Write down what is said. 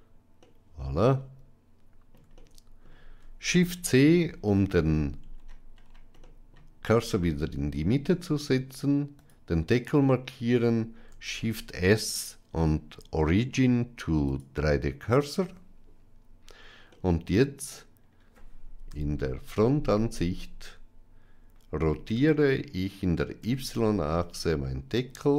Voilà. Shift-C, um den Cursor wieder in die Mitte zu setzen, den Deckel markieren, Shift-S und Origin to 3D Cursor. Und jetzt in der Frontansicht rotiere ich in der Y-Achse mein Deckel